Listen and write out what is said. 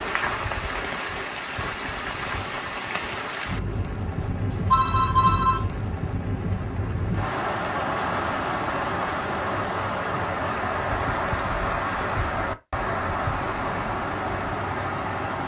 (no speech)